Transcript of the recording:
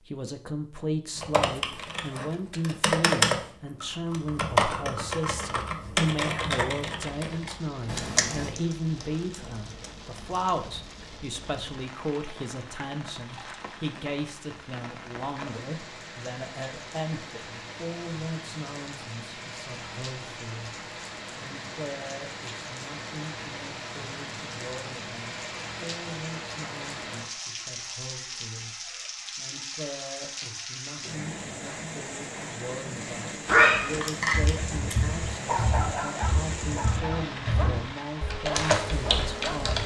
He was a complete slave, and went in fear and trembling of her sister, who made her work day and night, and even beat her. The flowers especially caught his attention. He gazed at them longer than at anything. All those mountains so hopeful, and there is nothing to worry about. All those mountains so hopeful, and there is nothing to worry about. With a great compassion, and helping falling for a mouth down to his heart.